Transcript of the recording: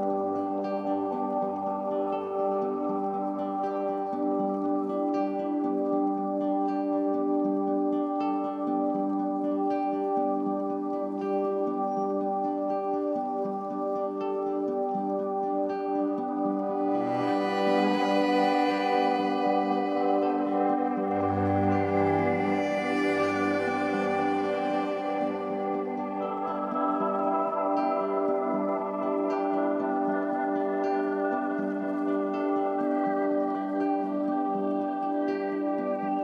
(no speech)